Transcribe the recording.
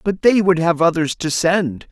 but they would have others to send.